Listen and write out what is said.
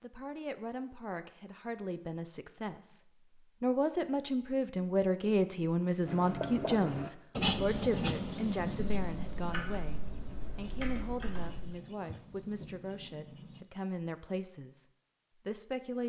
The party at Rudham Park had hardly been a success, nor was it much improved in wit or gaiety when Mrs. Montacute Jones, Lord Giblet, and Jack De Baron had gone away, and Canon Holdenough and his wife, with Mr. Groschut, had come in their places. This speculation